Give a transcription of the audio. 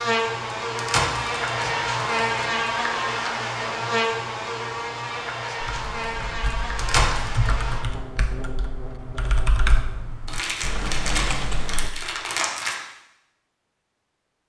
(no speech)